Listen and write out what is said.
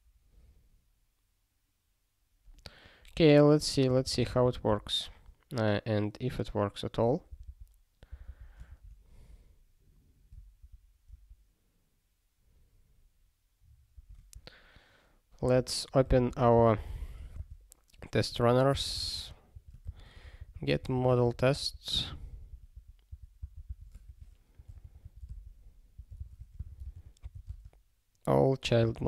Okay, let's see how it works, and if it works at all. Let's open our test runners, get model tests. All child